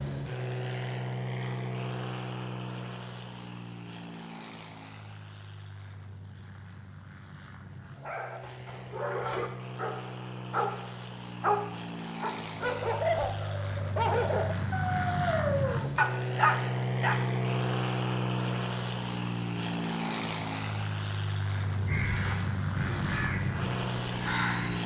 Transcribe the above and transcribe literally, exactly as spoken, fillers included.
(no speech)